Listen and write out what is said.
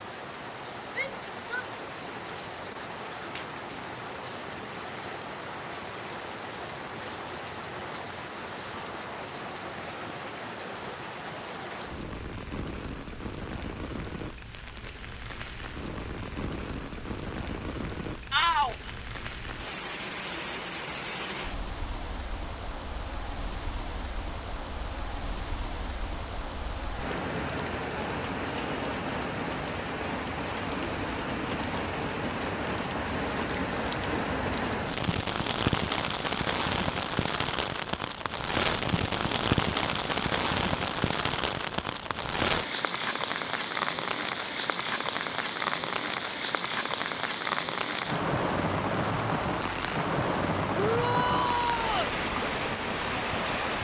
(no speech)